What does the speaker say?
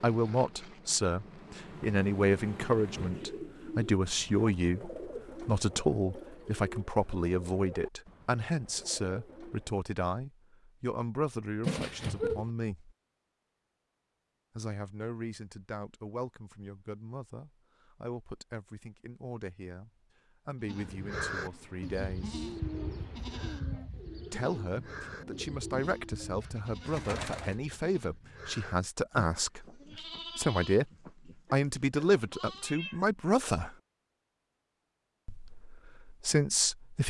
I will not, sir, in any way of encouragement, I do assure you. Not at all, if I can properly avoid it. And hence, sir, retorted I, your unbrotherly reflections upon me. As I have no reason to doubt a welcome from your good mother, I will put everything in order here, and be with you in 2 or 3 days. Tell her that she must direct herself to her brother for any favour she has to ask. So, my dear, I am to be delivered up to my brother. Since, if